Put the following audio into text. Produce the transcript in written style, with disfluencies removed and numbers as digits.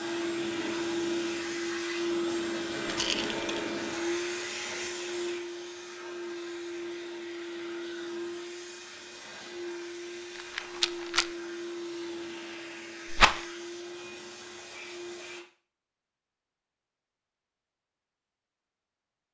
(no speech)